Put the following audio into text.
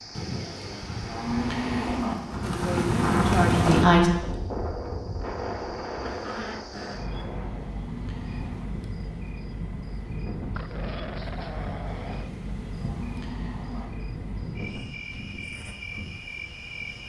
Behind.